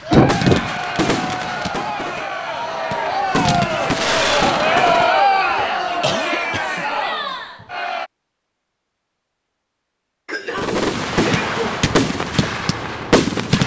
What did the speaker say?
(no speech)